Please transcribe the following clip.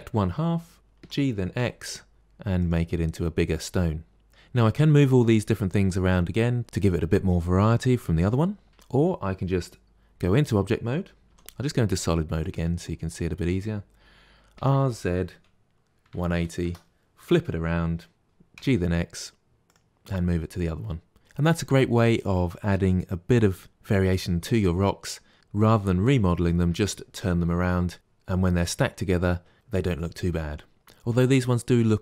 1/2, G then X, and make it into a bigger stone. Now I can move all these different things around again to give it a bit more variety from the other one, or I can just go into object mode. I'll just go into solid mode again so you can see it a bit easier. RZ 180, flip it around, G then X, and move it to the other one. And that's a great way of adding a bit of variation to your rocks. Rather than remodeling them, just turn them around, and when they're stacked together, they don't look too bad. Although these ones do look